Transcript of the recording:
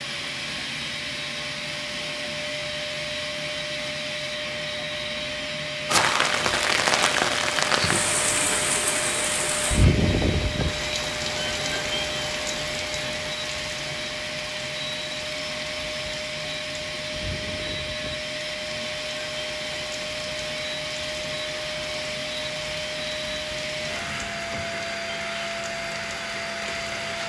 (no speech)